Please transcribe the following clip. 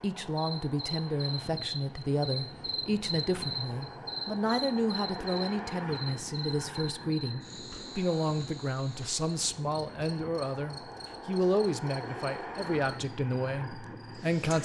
Each longed to be tender and affectionate to the other, each in a different way, but neither knew how to throw any tenderness into this first greeting. Creeping along the ground to some small end or other, he will always magnify every object in the way, and